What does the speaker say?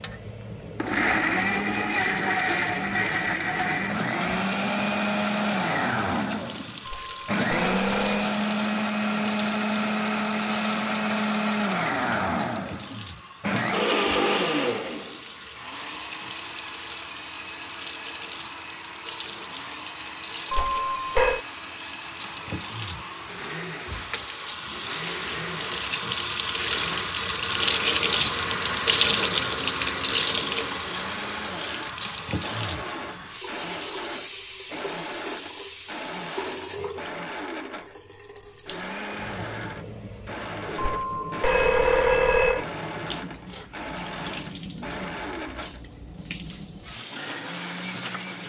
(no speech)